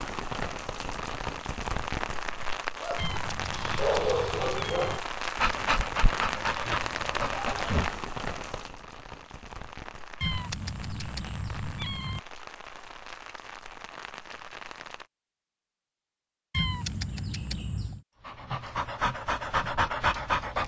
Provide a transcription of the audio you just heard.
(no speech)